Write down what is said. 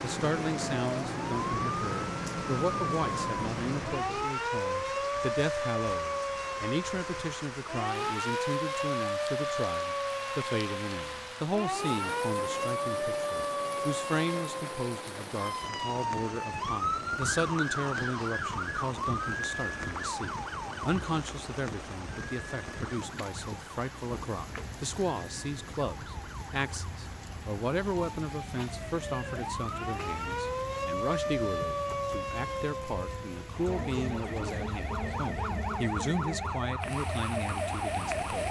The startling sounds don't be heard. For what the whites have not inappropriately called the death hallow, and each repetition of the cry is intended to announce to the tribe the fate of an enemy. The whole scene formed a striking picture, whose frame was composed of a dark and tall border of pine. The sudden and terrible interruption caused Duncan to start from his seat, unconscious of everything but the effect produced by so frightful a cry. The squaws seized clubs, axes, or whatever weapon of offense first offered itself to their hands, and rushed eagerly to act their part in the cruel game that was at hand. He resumed his quiet and reclining attitude against the door.